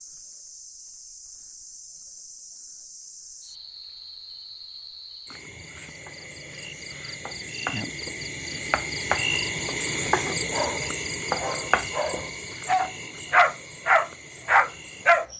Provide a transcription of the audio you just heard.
(no speech)